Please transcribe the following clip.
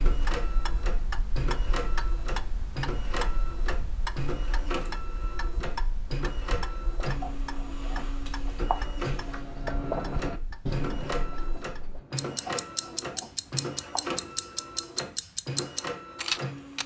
(no speech)